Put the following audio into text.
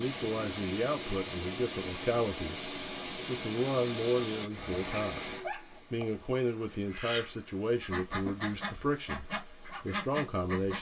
equalizing the output of the different localities, we can run more than 4 times. Being acquainted with the entire situation, it can reduce the friction. A strong combination